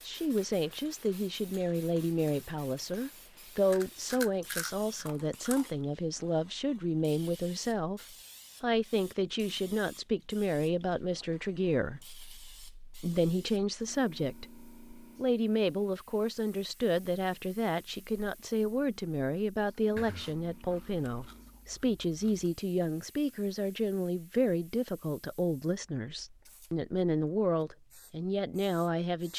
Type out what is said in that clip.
She was anxious that he should marry Lady Mary Palliser, though so anxious also that something of his love should remain with herself. "I think that you should not speak to Mary about Mr. Tregear." Then he changed the subject. Lady Mabel of course understood that after that she could not say a word to Mary about the election at Polpenno. Speeches easy to young speakers are generally very difficult to old listeners. Men in the world, and yet now I have a